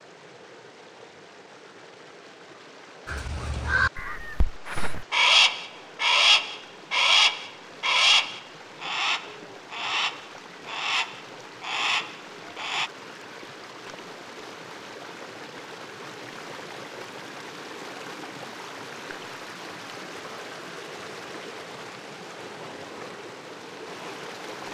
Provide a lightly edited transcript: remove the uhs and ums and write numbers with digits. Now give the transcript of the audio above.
(no speech)